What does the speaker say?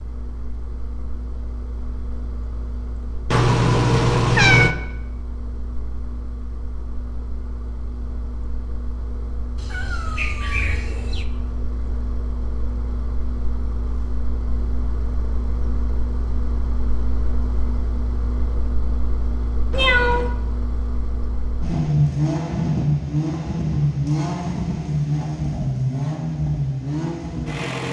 (no speech)